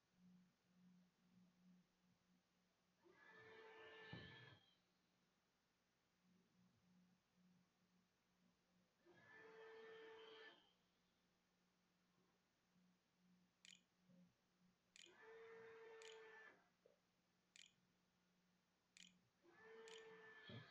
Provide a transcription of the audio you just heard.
(no speech)